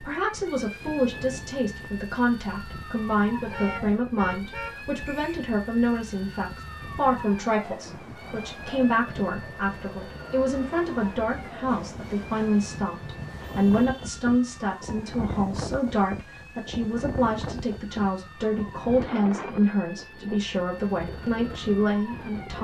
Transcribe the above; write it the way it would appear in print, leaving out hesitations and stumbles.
Perhaps it was a foolish distaste for the contact, combined with her frame of mind, which prevented her from noticing facts far from trifles, which came back to her afterward. It was in front of a dark house that they finally stopped, and went up the stone steps into a hall so dark that she was obliged to take the child's dirty, cold hands in hers to be sure of the way. At night she lay and